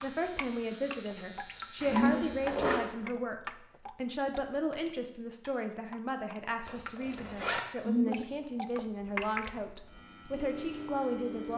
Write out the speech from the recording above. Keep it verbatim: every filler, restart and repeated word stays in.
The first time we had visited her, she had hardly raised her head from her work, and showed but little interest in the stories that her mother had asked us to read to her. Margaret was an enchanting vision in her long coat, with her cheeks glowing through the blow